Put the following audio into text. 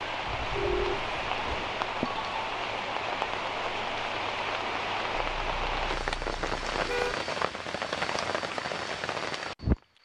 (no speech)